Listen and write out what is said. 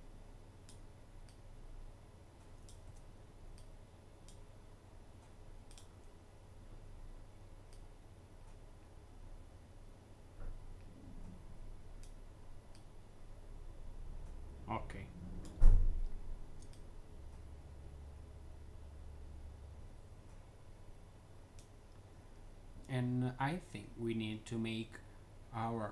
Ok. And I think we need to make our